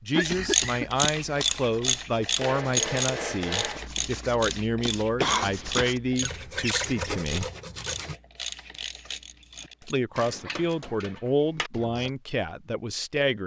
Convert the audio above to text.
Jesus, my eyes I close, thy form I cannot see. If thou art near me, Lord, I pray thee to speak to me. Across the field toward an old, blind cat that was staggering